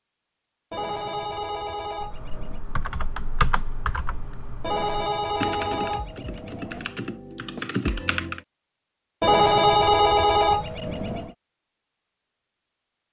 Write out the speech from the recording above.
(no speech)